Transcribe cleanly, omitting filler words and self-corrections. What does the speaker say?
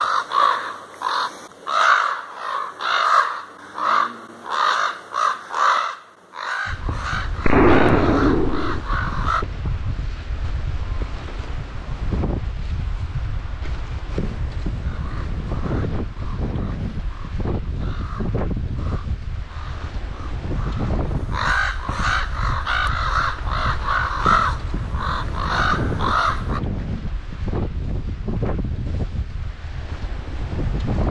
(no speech)